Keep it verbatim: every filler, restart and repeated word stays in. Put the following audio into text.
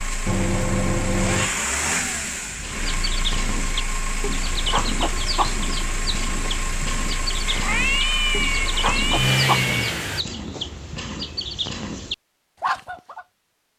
(no speech)